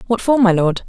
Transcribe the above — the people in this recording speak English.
What for, my lord?